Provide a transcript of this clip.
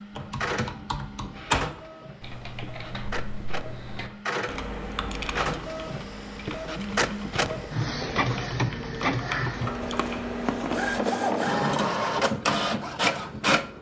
(no speech)